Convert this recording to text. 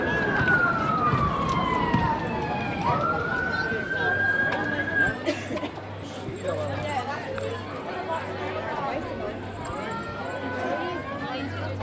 (no speech)